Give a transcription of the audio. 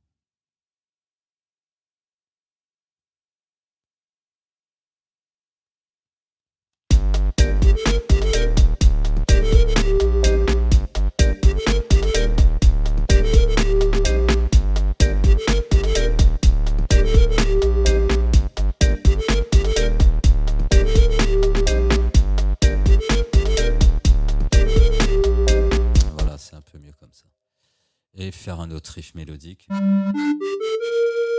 Voilà, c'est un peu mieux comme ça. Et faire un autre riff mélodique.